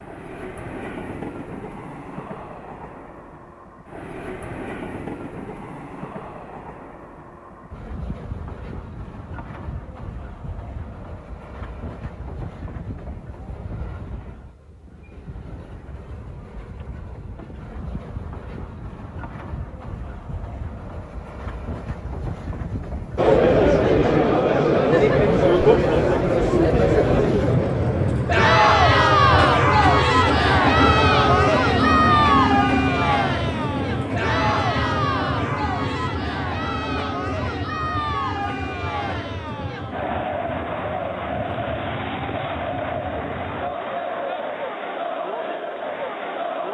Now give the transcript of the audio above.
(no speech)